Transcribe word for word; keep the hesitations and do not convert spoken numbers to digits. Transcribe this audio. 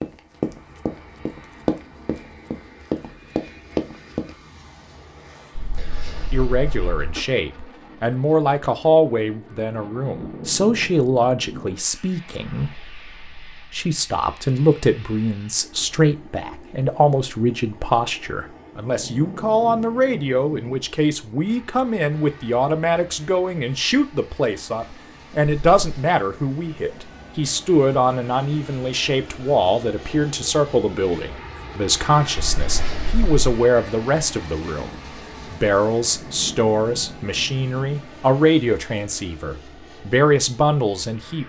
Irregular in shape, and more like a hallway than a room. Sociologically speaking. She stopped and looked at Brienne's straight back and almost rigid posture. Unless you call on the radio, in which case we come in with the automatics going and shoot the place up, and it doesn't matter who we hit. He stood on an unevenly shaped wall that appeared to circle the building. With his consciousness, he was aware of the rest of the room. Barrels, stores, machinery, a radio transceiver, various bundles and heap